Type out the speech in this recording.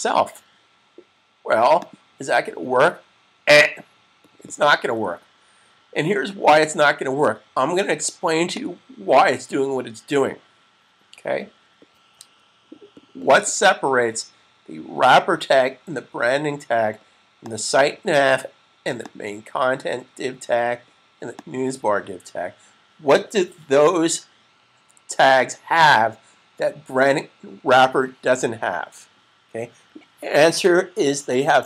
itself. Well, is that going to work? It's not going to work. And here's why it's not going to work. I'm going to explain to you why it's doing what it's doing. Okay? What separates the wrapper tag and the branding tag and the site nav and the main content div tag and the news bar div tag? What do those tags have that branding wrapper doesn't have? Okay? The answer is they have